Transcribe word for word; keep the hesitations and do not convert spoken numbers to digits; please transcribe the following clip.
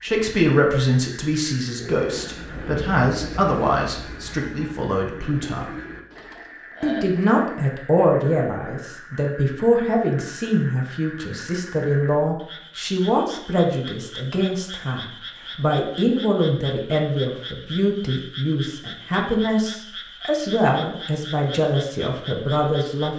Shakespeare represents it to be Caesar's ghost, but has, otherwise, strictly followed Plutarch. He did not at all realize that before having seen her future sister-in-law, she was prejudiced against her by involuntary envy of her beauty, youth, and happiness, as well as by jealousy of her brother's lofty